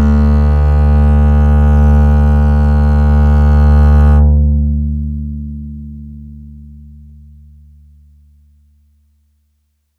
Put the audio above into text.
(no speech)